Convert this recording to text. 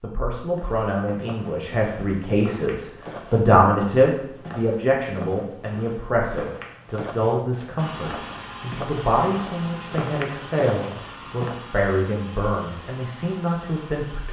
The personal pronoun in English has three cases: the dominative, the objectionable, and the oppressive, to dull discomfort, until the bodies from which they had exhaled were buried and burned, and they seem not to have been